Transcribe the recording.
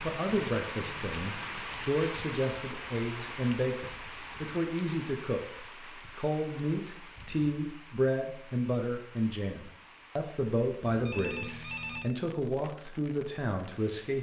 For other breakfast things, George suggested eggs and bacon, which were easy to cook. Cold meat, tea, bread, and butter, and jam. Left the boat by the bridge and took a walk through the town to escape